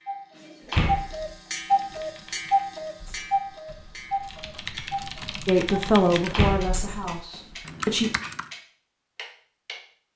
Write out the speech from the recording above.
The fellow before I left the house. But she